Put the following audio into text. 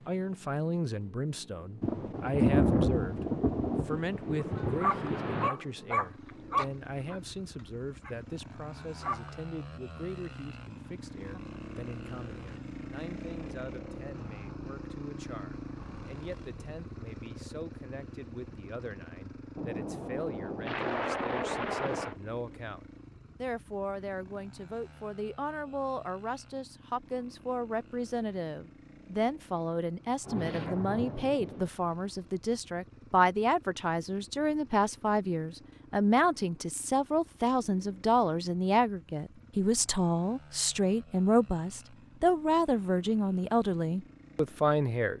Iron filings and brimstone, I have observed, ferment with great heat in nitrous air, and I have since observed that this process is attended with greater heat in fixed air than in common air. 9 things out of 10 may work to a charm, and yet the 10th may be so connected with the other 9 that its failure renders their success of no account. Therefore, they are going to vote for the Honorable Erastus Hopkins for representative. Then followed an estimate of the money paid the farmers of the district by the advertisers during the past 5 years, amounting to several thousands of dollars in the aggregate. He was tall, straight, and robust, though rather verging on the elderly. With fine hair,